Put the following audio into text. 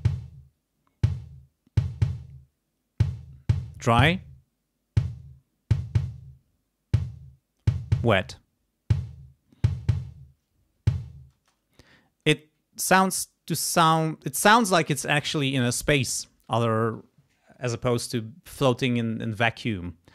Dry, wet. It sounds like it's actually in a space, as opposed to floating in vacuum.